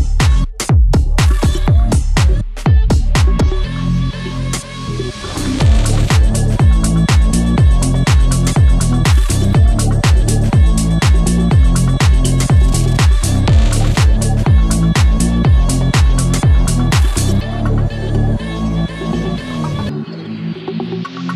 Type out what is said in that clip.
(no speech)